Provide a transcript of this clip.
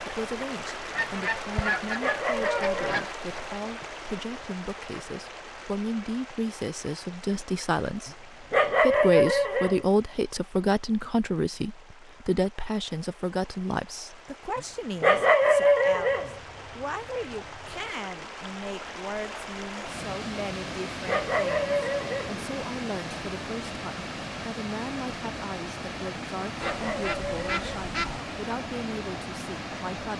was arranged in the form of many college libraries with tall, projecting bookcases forming deep recesses of dusty silence. Pit graves were the old hates of forgotten controversy, the dead passions of forgotten lives. The question is, said Alice, why you can make words mean so many different things? And so I learned for the first time that a man might have eyes that look dark and beautiful and shiny without being able to see. My father